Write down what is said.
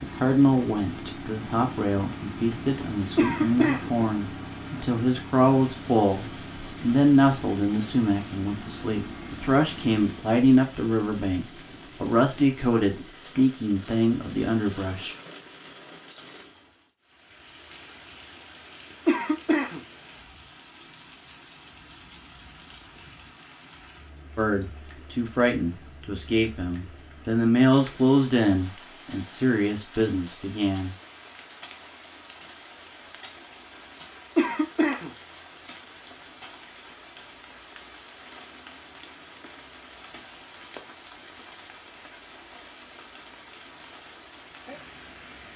Cardinal went to the top rail and feasted on the sweet corn until his craw was full, and then nestled in the sumac and went to sleep. The thrush came gliding up the river bank, a rusty coated, sneaking thing of the underbrush. Bird, too frightened to escape him. Then the males closed in, and serious business began.